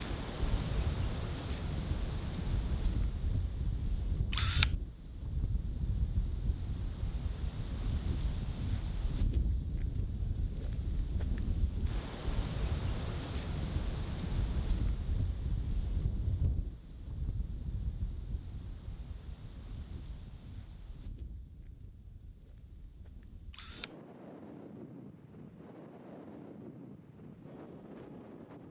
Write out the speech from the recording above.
(no speech)